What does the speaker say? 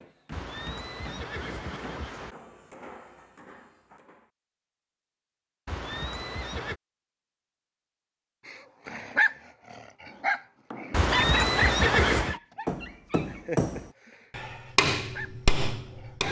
(no speech)